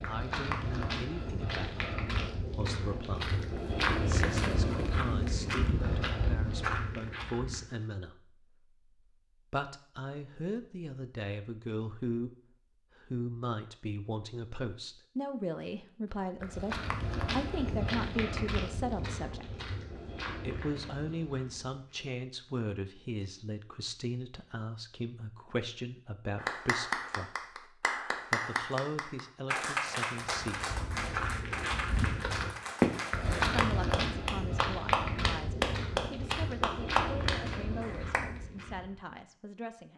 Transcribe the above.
I don't know anything about Osler replied. Cecily's quick eyes stood out of embarrassment, both voice and manner. But I heard the other day of a girl who might be wanting a post. No, really, replied Elizabeth. I think there can't be too little said on the subject. It was only when some chance word of his led Christina to ask him a question about Biskra that the flow of his eloquent sentence ceased. Some reluctance upon this polite horizon, he discovered that the exposure of rainbow waistcoats and satin ties was addressing him.